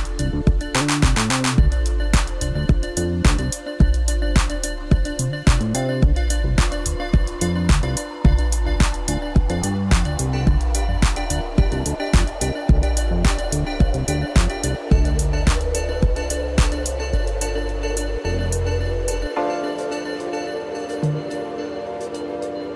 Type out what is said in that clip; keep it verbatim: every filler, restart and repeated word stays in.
(no speech)